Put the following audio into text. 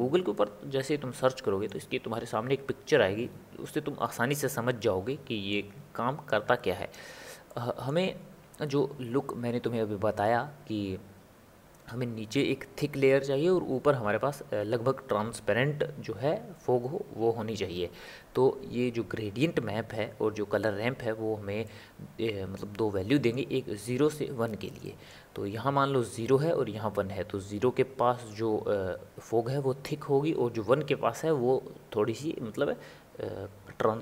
Google के ऊपर जैसे तुम सर्च करोगे तो इसकी तुम्हारे सामने एक पिक्चर आएगी, उससे तुम आसानी से समझ जाओगे कि ये काम करता क्या है। हमें जो लुक मैंने तुम्हें अभी बताया कि हमें नीचे एक थिक लेयर चाहिए और ऊपर हमारे पास लगभग ट्रांसपेरेंट जो है फोग हो वो होनी चाहिए। तो ये जो ग्रेडियंट मैप है और जो कलर रैंप है वो हमें मतलब 2 वैल्यू देंगे, एक 0 से 1 के लिए। तो यहाँ मान लो 0 है और यहाँ 1 है, तो 0 के पास जो फोग है वो थिक होगी और जो 1 के पास है वो थोड़ी सी मतलब